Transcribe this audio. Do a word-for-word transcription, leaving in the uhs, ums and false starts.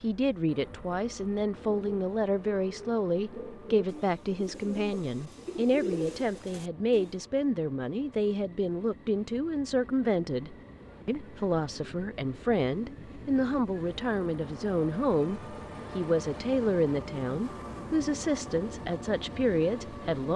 He did read it twice, and then, folding the letter very slowly, gave it back to his companion. In every attempt they had made to spend their money, they had been looked into and circumvented. Philosopher and friend, in the humble retirement of his own home, he was a tailor in the town, whose assistance at such periods had long